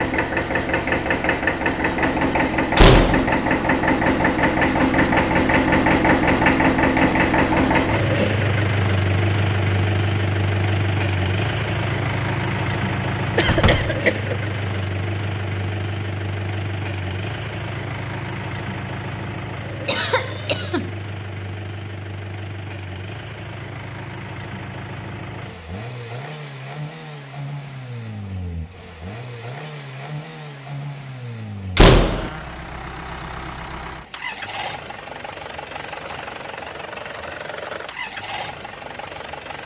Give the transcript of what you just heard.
(no speech)